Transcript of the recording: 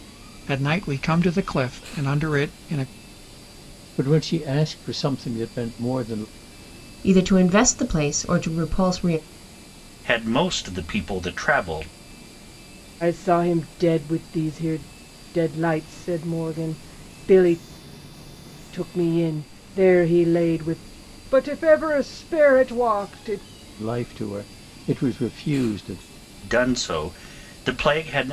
At night we come to the cliff, and under it, But when she asked for something that meant more than either to invest the place or to repulse had most of the people that traveled. I saw him dead with these here dead lights, said Morgan. Billy took me in. There he laid with... But if ever a spirit walked, life to her, it was refused. Done so, the plague had